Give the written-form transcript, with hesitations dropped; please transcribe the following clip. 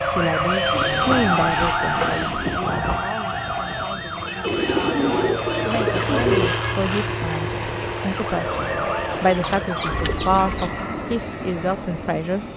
for his crimes and to purchase by the sacrifice of part of his ill-gotten treasures